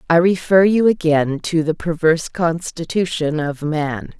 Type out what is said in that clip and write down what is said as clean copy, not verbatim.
I refer you again to the perverse constitution of man.